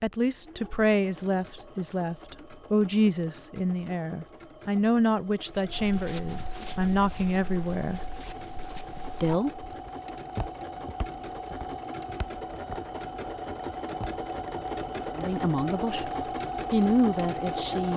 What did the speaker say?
At least to pray is left. O Jesus in the air, I know not which thy chamber is, I'm knocking everywhere. Still? Among the bushes. He knew that if she